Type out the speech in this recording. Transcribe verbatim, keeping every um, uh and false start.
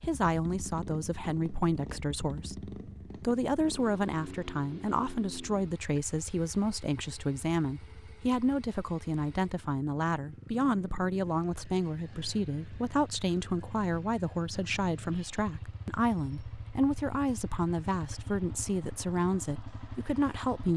His eye only saw those of Henry Poindexter's horse. Though the others were of an after-time and often destroyed the traces he was most anxious to examine, he had no difficulty in identifying the latter, beyond the party along with Spangler had proceeded, without staying to inquire why the horse had shied from his track. An island, and with your eyes upon the vast, verdant sea that surrounds it, you could not help being